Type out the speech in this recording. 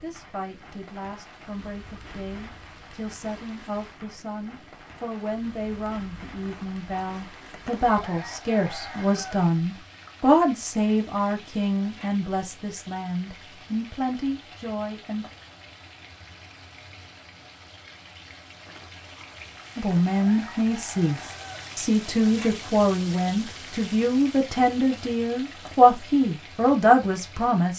This fight did last from break of day till setting of the sun, For when they rung the evening bell, the battle scarce was done. God save our King, and bless this land in plenty, joy, and men may cease. See to the quarry went, to view the tender deer. Quoth he, Earl Douglas promised